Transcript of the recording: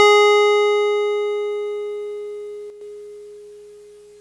(no speech)